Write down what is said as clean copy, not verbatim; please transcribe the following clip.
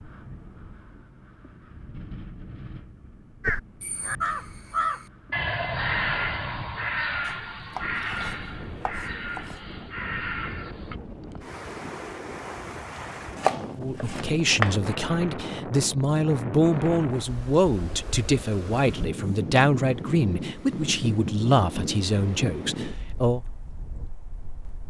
Occasions of the kind, the smile of Bon-Bon was wont to differ widely from the downright grin with which he would laugh at his own jokes, or